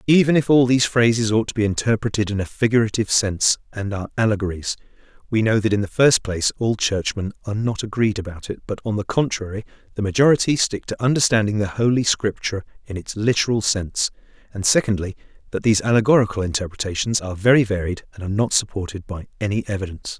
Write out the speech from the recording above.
Even if all these phrases ought to be interpreted in a figurative sense and are allegories, we know that in the first place all churchmen are not agreed about it, but on the contrary, the majority stick to understanding the Holy Scripture in its literal sense, and secondly, that these allegorical interpretations are very varied and are not supported by any evidence.